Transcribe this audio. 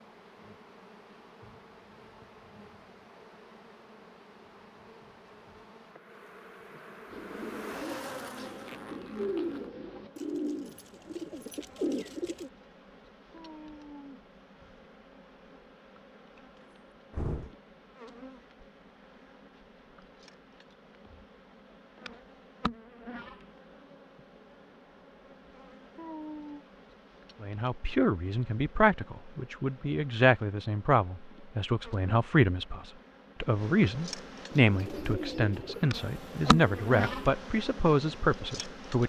How pure reason can be practical, which would be exactly the same problem as to explain how freedom is possible. Of reason, namely, to extend its insight, is never direct, but presupposes purposes for which